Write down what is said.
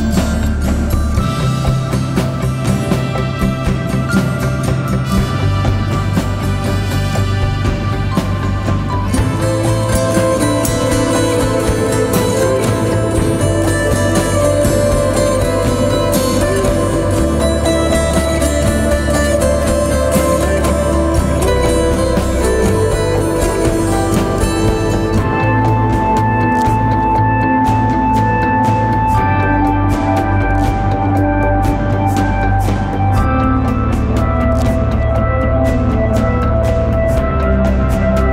(no speech)